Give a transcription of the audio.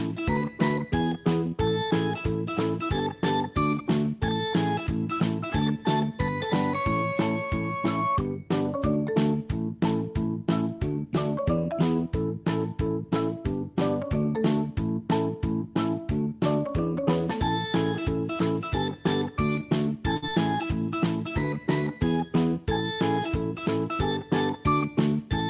(no speech)